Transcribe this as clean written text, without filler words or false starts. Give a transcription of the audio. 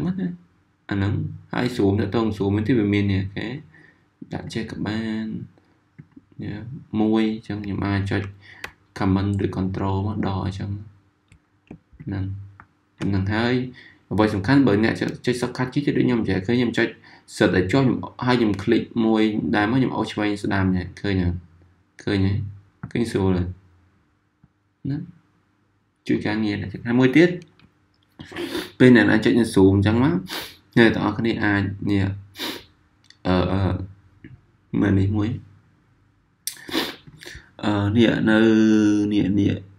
mấtអាហ្នឹងហើយស៊ូមតងស៊ូមទីវាមាននេះគេដាក់ចេះក៏បានមួយអញ្ចឹងខ្ញុំអាចចុច command ឬ control មកដកអញ្ចឹងហ្នឹងហើយអ្វីសំខាន់បើអ្នកចុច shortcut ជិះដូចខ្ញុំចេះឃើញខ្ញុំចុច សិតឲ្យចុះហើយខ្ញុំ click មួយដែរមកខ្ញុំអូសឆ្វេងស្ដាំនេះឃើញហើយឃើញស្រួលហើយណាជួយការងារហើយមួយទៀតពេលអ្នកអាចចុច zoom អញ្ចឹងមកអ្នកទាំងអស់គ្នាអាចនេះមើលនេះមួយនេះនៅនេះ